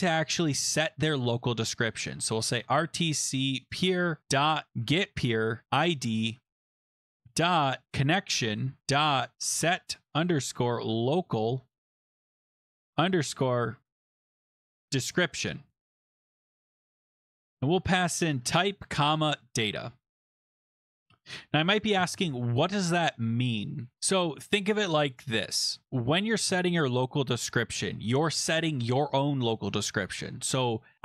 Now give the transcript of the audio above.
to actually set their local description. So we'll say RTC peer.getPeer ID dot connection dot set underscore local underscore description. And we'll pass in type, comma, data. Now, I might be asking, what does that mean? So think of it like this. When you're setting your local description, you're setting your own local description. So